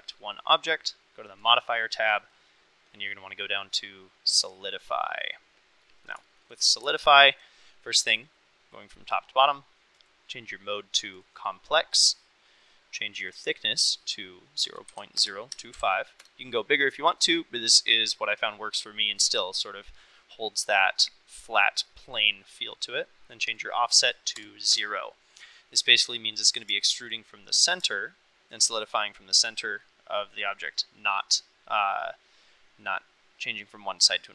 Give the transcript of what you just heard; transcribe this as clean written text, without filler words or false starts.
to one object, go to the Modifier tab, and you're going to want to go down to Solidify. Now, with Solidify, first thing, going from top to bottom, change your mode to Complex, change your thickness to 0.025. You can go bigger if you want to, but this is what I found works for me and still sort of holds that flat, plain feel to it. Then change your offset to 0. This basically means it's going to be extruding from the center and solidifying from the center of the object, not changing from one side to